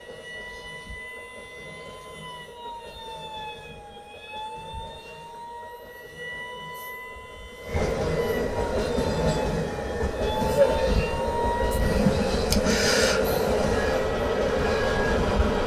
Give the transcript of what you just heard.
(no speech)